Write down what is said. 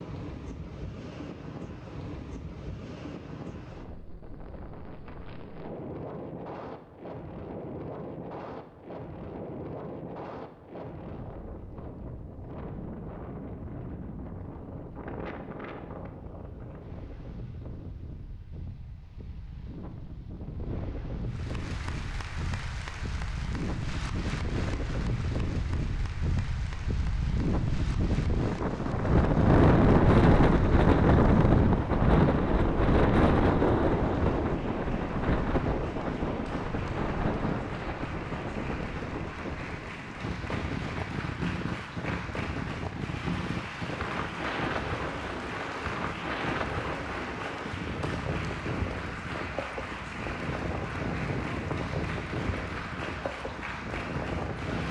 (no speech)